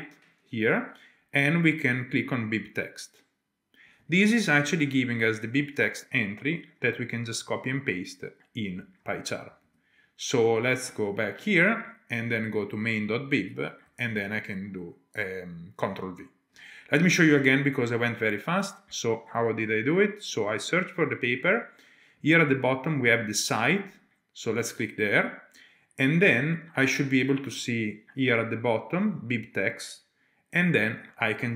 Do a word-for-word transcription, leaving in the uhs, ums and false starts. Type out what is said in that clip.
here, and we can click on bibtext. This is actually giving us the bibtext entry that we can just copy and paste in PyCharm. So let's go back here and then go to main.bib, and then I can do um, control V. Let me show you again because I went very fast. So how did I do it? So I search for the paper. Here at the bottom we have the site. So let's click there. And then I should be able to see here at the bottom bibtext, and then I can